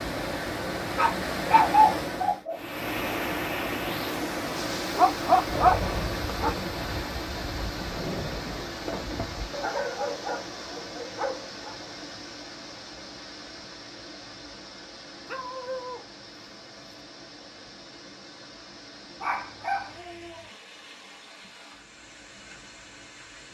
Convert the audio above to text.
(no speech)